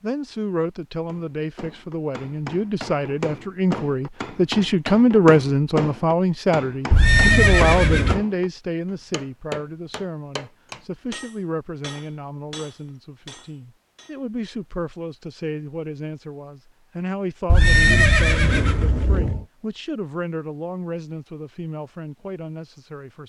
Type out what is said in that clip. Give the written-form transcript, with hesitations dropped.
Then Sue wrote to tell him the day fixed for the wedding, and Jude decided, after inquiry, that she should come into residence on the following Saturday, which would allow a 10 days stay in the city prior to the ceremony, sufficiently representing a nominal residence of 15. It would be superfluous to say what his answer was, and how he thought that he would have been free, which should have rendered a long residence with a female friend quite unnecessary for